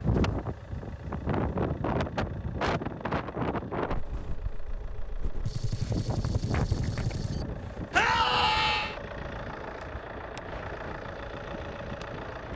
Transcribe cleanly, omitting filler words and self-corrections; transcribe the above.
(no speech)